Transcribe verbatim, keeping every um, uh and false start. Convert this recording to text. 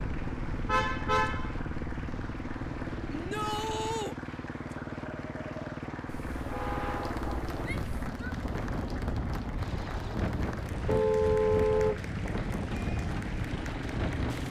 (no speech)